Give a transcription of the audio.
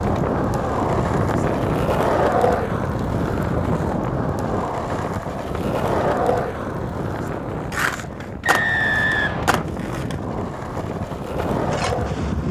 (no speech)